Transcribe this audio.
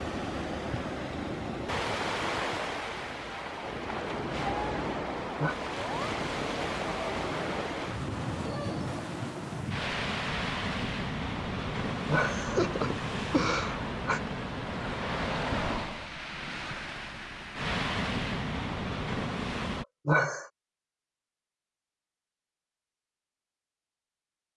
(no speech)